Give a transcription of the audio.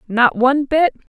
Not one bit?